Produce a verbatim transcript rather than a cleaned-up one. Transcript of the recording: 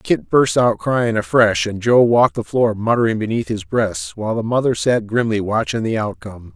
Kit burst out crying afresh, and Joe walked the floor muttering beneath his breath, while the mother sat grimly watching the outcome.